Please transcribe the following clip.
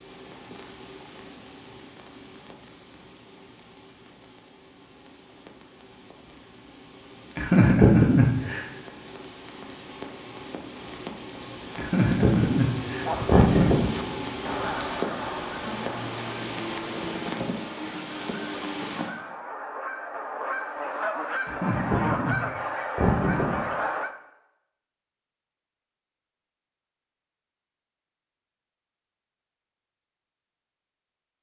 (no speech)